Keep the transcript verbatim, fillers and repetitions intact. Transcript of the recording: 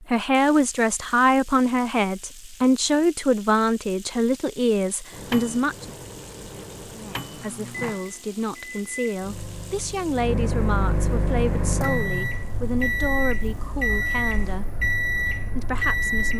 Her hair was dressed high upon her head, and showed to advantage her little ears and as much as the frills did not conceal. This young lady's remarks were flavoured solely with an adorably cool candour, and perhaps Miss